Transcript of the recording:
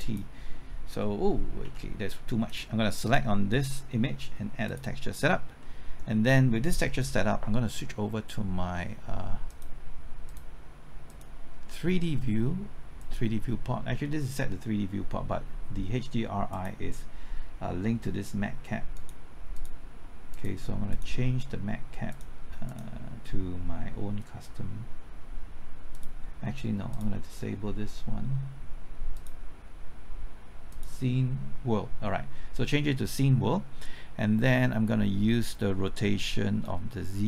T. So okay, that's too much. I'm going to select on this image and add a texture setup, and then with this texture setup I'm going to switch over to my 3D viewport. Actually this is set to 3D viewport, but the HDRI is linked to this matte cap. Okay, so I'm going to change the matte cap to my own custom. Actually no, I'm going to disable this one. Scene world. Alright, so change it to scene world, and then I'm going to use the rotation of the Z